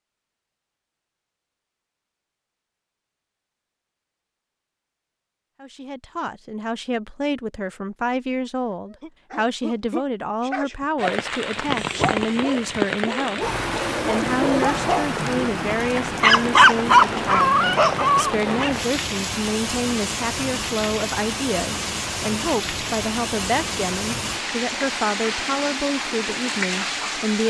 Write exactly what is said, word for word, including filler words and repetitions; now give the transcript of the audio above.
How she had taught and how she had played with her from five years old, how she had devoted all her powers to attach and amuse her in the house, and how nursed her through the various illnesses of childhood, spared no exertion to maintain this happier flow of ideas, and hoped, by the help of backgammon, to get her father tolerably through the evening, and be